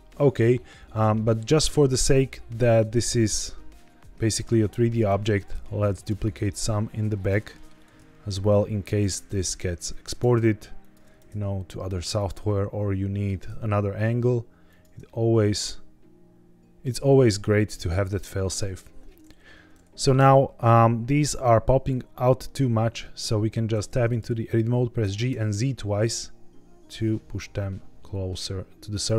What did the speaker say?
Okay, but just for the sake that this is basically a 3D object, let's duplicate some in the back as well, in case this gets exported, you know, to other software, or you need another angle. It's always great to have that failsafe. So now these are popping out too much, so we can just tab into the edit mode, press G and Z twice to push them closer to the surface.